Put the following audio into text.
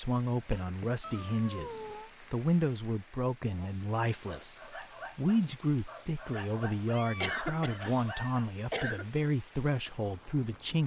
swung open on rusty hinges. The windows were broken and lifeless. Weeds grew thickly over the yard and crowded wantonly up to the very threshold through the chink